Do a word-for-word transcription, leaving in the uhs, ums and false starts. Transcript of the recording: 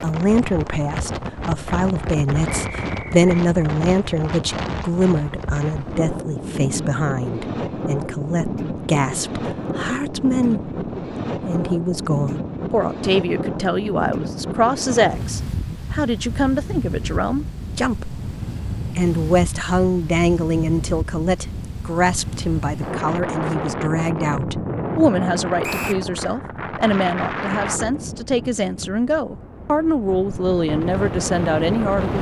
A lantern passed, a file of bayonets, then another lantern which glimmered on a deathly face behind, and Colette gasped, "Hartman!" and he was gone. Poor Octavia could tell you I was as cross as X. How did you come to think of it, Jerome? Jump! And West hung dangling until Colette grasped him by the collar and he was dragged out. A woman has a right to please herself, and a man ought to have sense to take his answer and go. Cardinal rule with Lillian never to send out any articles